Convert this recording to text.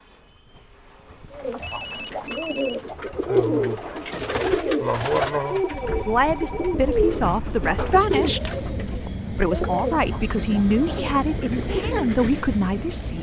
Glad bit a piece off, the rest vanished. But it was all right because he knew he had it in his hand, though he could neither see